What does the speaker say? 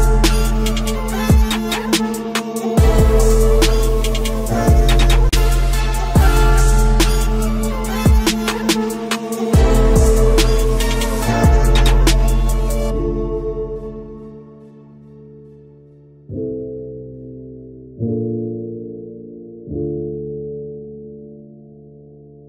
(no speech)